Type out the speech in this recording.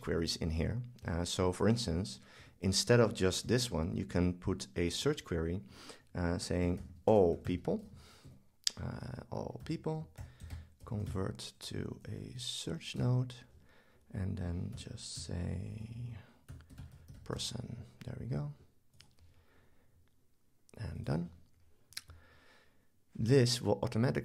queries in here. So for instance, instead of just this one, you can put a search query saying all people convert to a search node, and then just say person. There we go. And done. This will automatically